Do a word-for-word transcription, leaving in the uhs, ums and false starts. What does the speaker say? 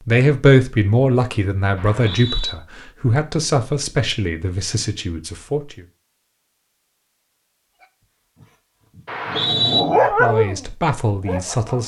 They have both been more lucky than their brother Jupiter, who had to suffer specially the vicissitudes of fortune. Poised to baffle these subtle